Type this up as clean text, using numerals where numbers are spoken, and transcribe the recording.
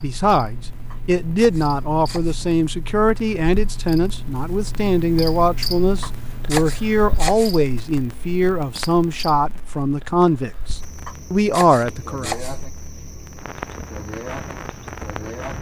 Besides, it did not offer the same security, and its tenants, notwithstanding their watchfulness, were here always in fear of some shot from the convicts. We are at the corral.